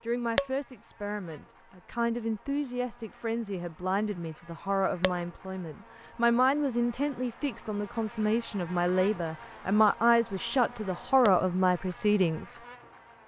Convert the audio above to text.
During my first experiment, a kind of enthusiastic frenzy had blinded me to the horror of my employment. My mind was intently fixed on the consummation of my labour, and my eyes were shut to the horror of my proceedings.